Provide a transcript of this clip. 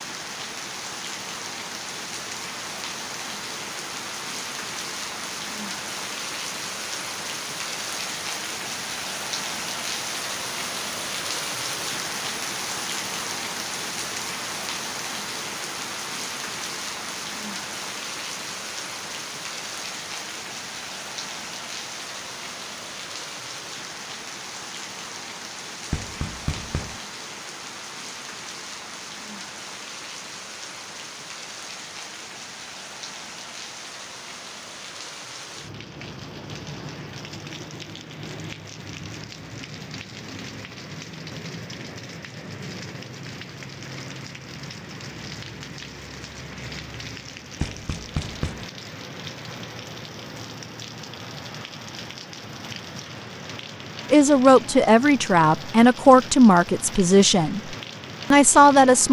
Is a rope to every trap and a cork to mark its position. I saw that a small